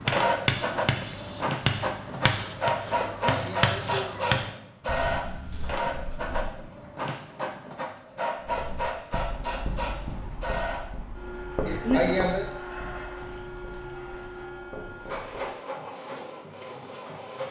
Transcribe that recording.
Ayam